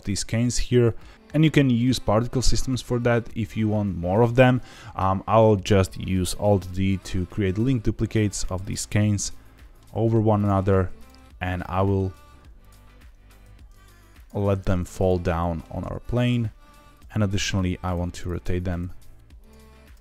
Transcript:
these canes here, and you can use particle systems for that if you want more of them. I'll just use Alt-D to create link duplicates of these canes over one another, and I will let them fall down on our plane. And additionally, I want to rotate them